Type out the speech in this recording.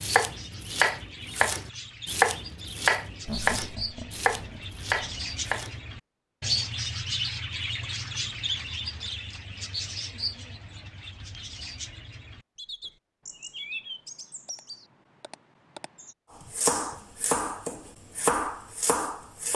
(no speech)